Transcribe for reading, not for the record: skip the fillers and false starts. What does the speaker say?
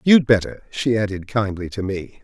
"You'd better," she added kindly to me.